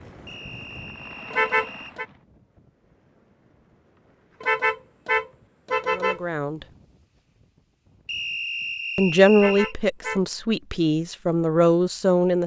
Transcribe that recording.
On the ground. And generally pick some sweet peas from the rows sown in the